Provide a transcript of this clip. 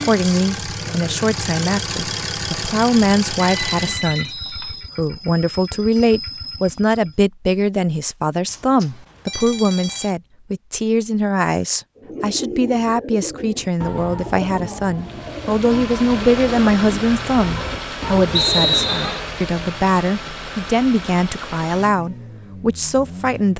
Accordingly, in a short time after, the ploughman's wife had a son, who, wonderful to relate, was not a bit bigger than his father's thumb. The poor woman said, with tears in her eyes, "I should be the happiest creature in the world if I had a son. Although he was no bigger than my husband's thumb, I would be satisfied." Rid of the batter, he then began to cry aloud, which so frightened